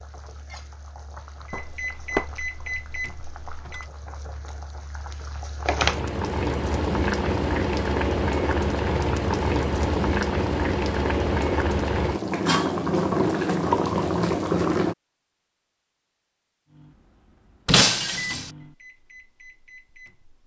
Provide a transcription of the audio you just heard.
(no speech)